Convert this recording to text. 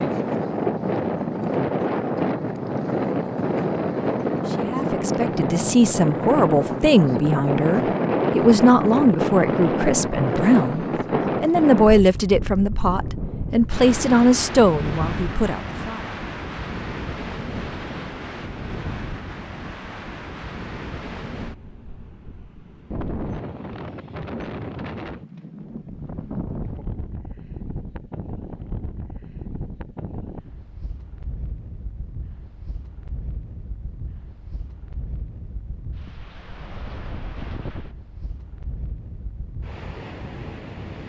She half expected to see some horrible thing behind her. It was not long before it grew crisp and brown, and then the boy lifted it from the pot and placed it on a stone while he put out the fire.